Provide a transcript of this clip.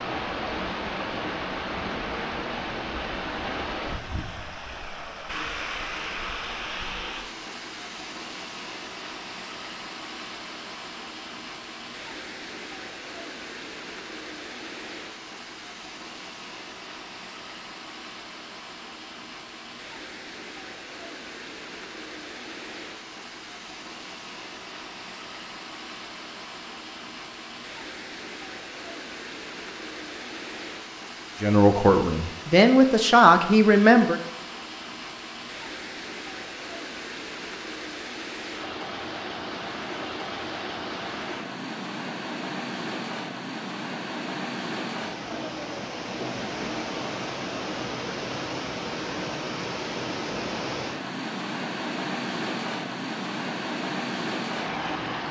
General courtroom. Then with the shock, he remembered.